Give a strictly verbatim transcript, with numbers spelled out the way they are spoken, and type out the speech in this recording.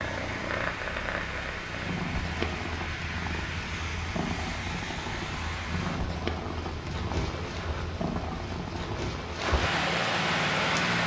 (no speech)